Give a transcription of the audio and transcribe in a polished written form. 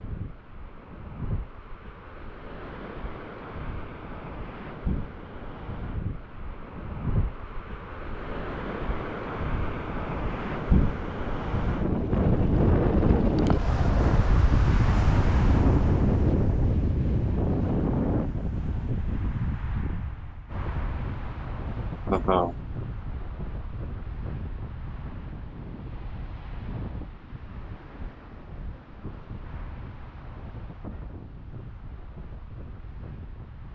Aham.